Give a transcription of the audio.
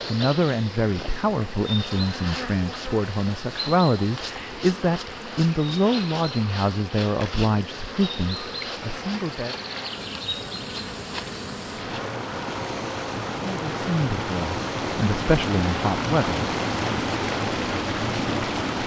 Another and very powerful influence in France toward homosexuality is that in the low lodging houses they are obliged to frequent, a single bed never seen before, and especially in hot weather.